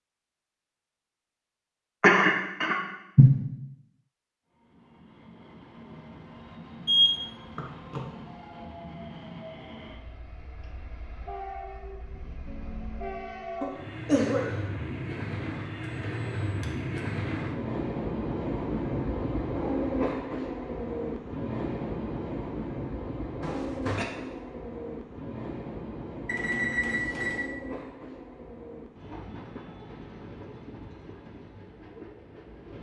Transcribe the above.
(no speech)